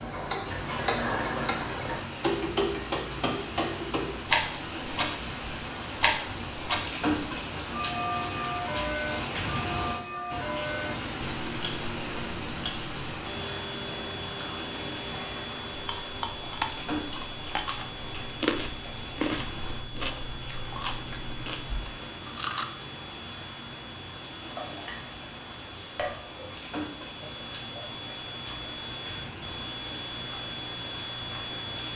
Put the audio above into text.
(no speech)